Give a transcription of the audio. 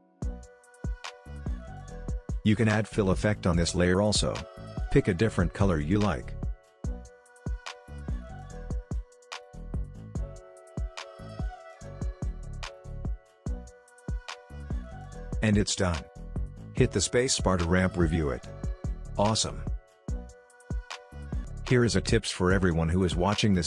You can add fill effect on this layer also. Pick a different color you like. And it's done. Hit the spacebar to ramp review it. Awesome. Here is a tips for everyone who is watching this